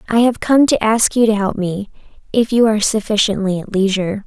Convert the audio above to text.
I have come to ask you to help me, if you are sufficiently at leisure.